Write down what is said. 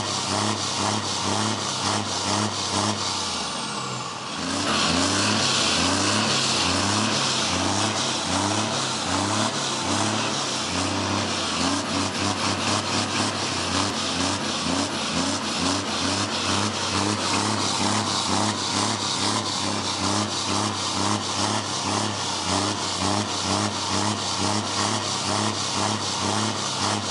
(no speech)